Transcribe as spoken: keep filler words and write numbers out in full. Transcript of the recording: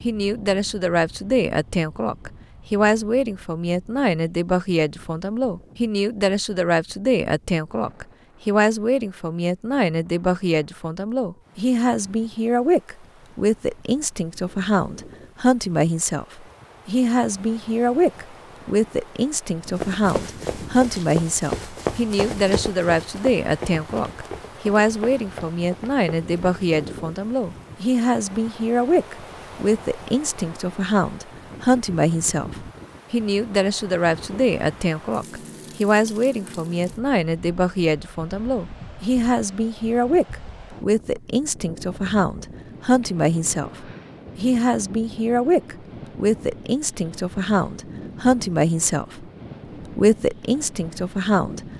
He knew that I should arrive today at ten o'clock. He was waiting for me at nine at the Barrière de Fontainebleau. He knew that I should arrive today at ten o'clock. He was waiting for me at nine at the Barrière de Fontainebleau. He has been here a week, with the instinct of a hound, hunting by himself. He has been here a week, with the instinct of a hound, hunting by himself. He knew that I should arrive today at ten o'clock. He was waiting for me at nine at the Barrière de Fontainebleau. He has been here a week, with the instinct of a hound, hunting by himself. He knew that I should arrive today at ten o'clock. He was waiting for me at nine at the Barrière de Fontainebleau. He has been here a week, with the instinct of a hound, hunting by himself. He has been here a week, with the instinct of a hound, hunting by himself. With the instinct of a hound,